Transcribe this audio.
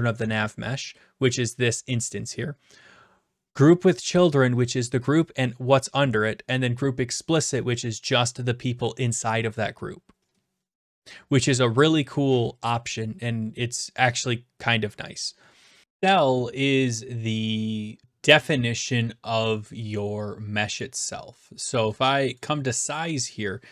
of the nav mesh, which is this instance here. Group with children, which is the group and what's under it, and then group explicit, which is just the people inside of that group, which is a really cool option, and it's actually kind of nice. Cell is the definition of your mesh itself. So if I come to size here,